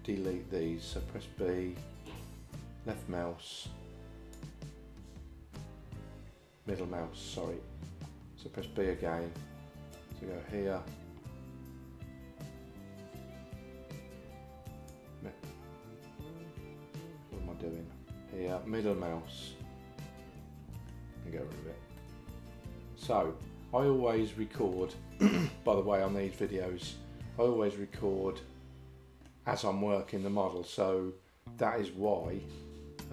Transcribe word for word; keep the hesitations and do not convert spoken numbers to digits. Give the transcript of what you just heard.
delete these. So press B, left mouse, middle mouse, sorry. So press B again. So go here, what am I doing? Here, middle mouse, and get rid of it. So I always record, by the way, on these videos, I always record as I'm working the model, so that is why